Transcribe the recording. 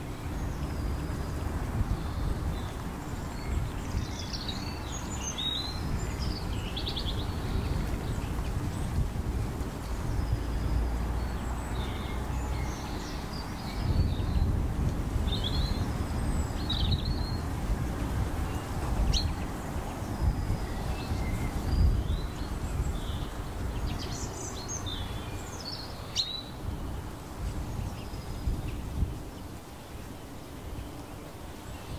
(no speech)